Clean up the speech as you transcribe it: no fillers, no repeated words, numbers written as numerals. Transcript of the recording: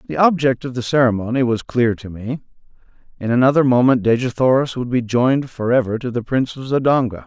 The object of the ceremony was clear to me. In another moment Dejothoros would be joined forever to the Prince of Zodonga.